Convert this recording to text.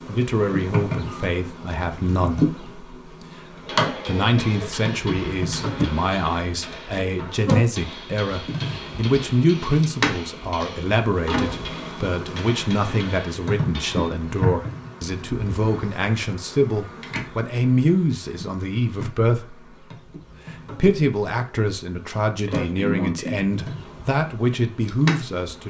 Literary hope and faith I have none. The 19th century is, in my eyes, a Genesic era, in which new principles are elaborated, but in which nothing that is written shall endure. Is it to invoke an ancient Sibyl when a muse is on the eve of birth? Pitiable actors in a tragedy nearing its end, that which it behooves us to